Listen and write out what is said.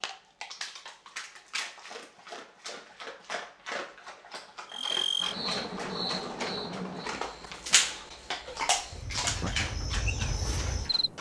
(no speech)